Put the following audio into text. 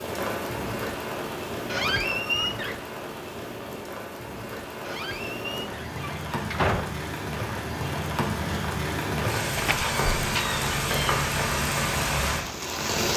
(no speech)